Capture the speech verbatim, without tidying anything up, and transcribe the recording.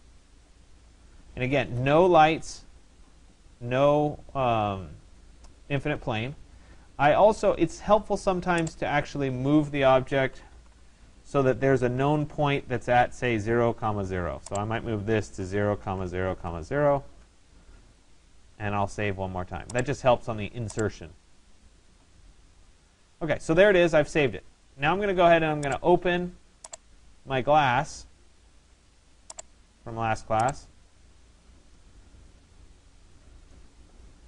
And again, no lights, no um, infinite plane. I also, it's helpful sometimes to actually move the object so that there's a known point that's at, say, zero, comma, zero. So I might move this to zero, comma, zero, comma, zero. And I'll save one more time. That just helps on the insertion. OK, so there it is. I've saved it. Now I'm going to go ahead and I'm going to open my glass from last class.